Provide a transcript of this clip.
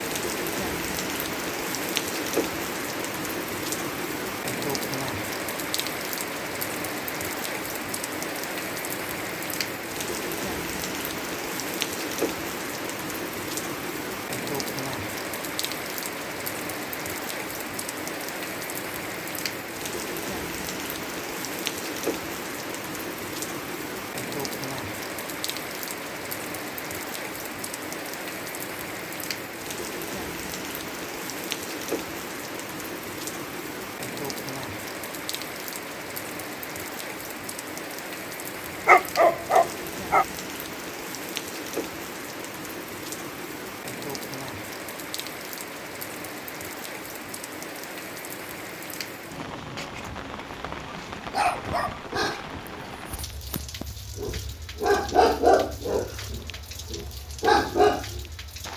(no speech)